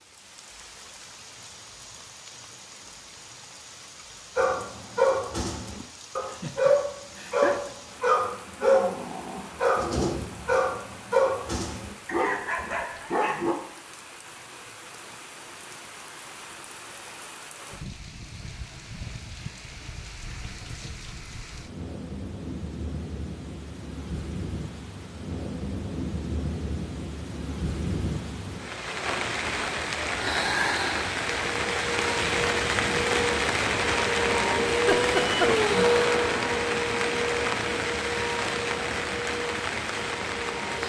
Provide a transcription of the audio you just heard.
(no speech)